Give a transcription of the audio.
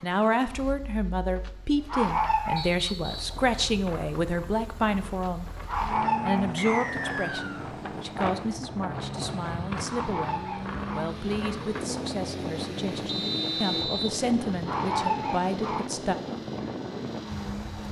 An hour afterward, her mother peeped in, and there she was, scratching away with her black pinafore on, and an absorbed expression, which caused Mrs. March to smile and slip away, well pleased with the success of her suggestion, of a sentiment which had bided its time.